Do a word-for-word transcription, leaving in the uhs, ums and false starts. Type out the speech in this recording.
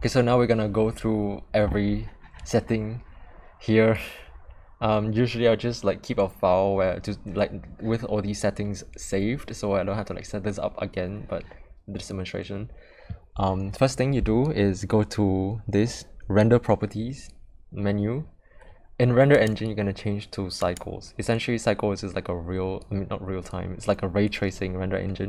Okay, so now we're gonna go through every setting here. Um, usually I'll just like keep a file where to like with all these settings saved, so I don't have to like set this up again. But this demonstration, um, first thing you do is go to this render properties menu. In Render Engine, you're gonna change to cycles. Essentially, cycles is like a real, I mean not real time. It's like a ray tracing render engine.